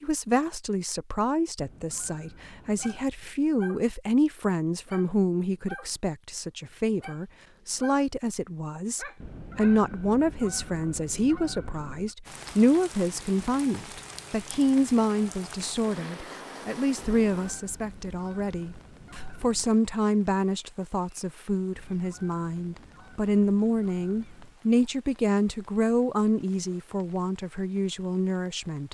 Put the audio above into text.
He was vastly surprised at this sight, as he had few, if any, friends from whom he could expect such a favor, slight as it was, and not one of his friends, as he was apprised, knew of his confinement. But Keen's mind was disordered. At least 3 of us suspected already. For some time banished the thoughts of food from his mind, but in the morning, Nature began to grow uneasy for want of her usual nourishment,